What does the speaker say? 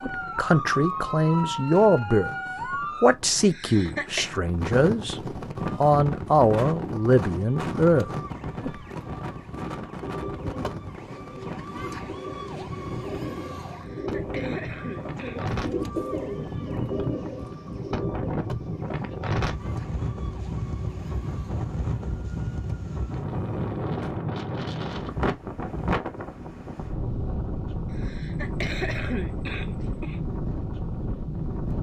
What country claims your birth? What seek you, strangers, on our Libyan earth?